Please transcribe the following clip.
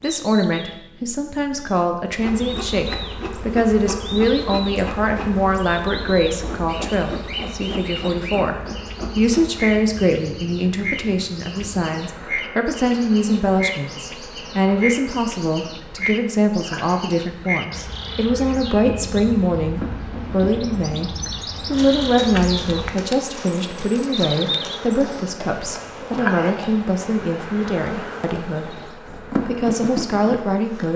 This ornament is sometimes called a transient shake because it is really only a part of the more elaborate grace called trill. See Fig. 44. Usage varies greatly in the interpretation of the signs representing these embellishments, and it is impossible to give examples of all the different forms. It was on a bright spring morning, early in May, when Little Red Riding Hood had just finished putting away the breakfast cups that her mother came bustling in from the dairy. Riding Hood, because of her Scarlet Riding Hood